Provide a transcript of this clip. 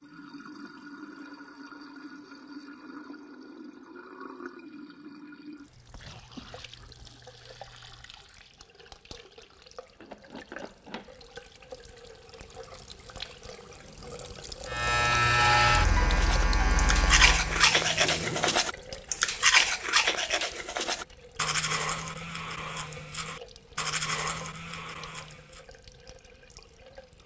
(no speech)